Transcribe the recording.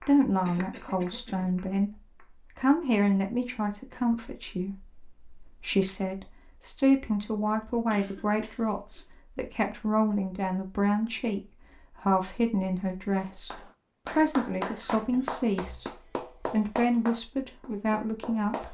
Don't lie on that cold stone, Ben. Come here and let me try to comfort you," she said, stooping to wipe away the great drops that kept rolling down the brown cheek half hidden in her dress. Presently the sobbing ceased, and Ben whispered without looking up,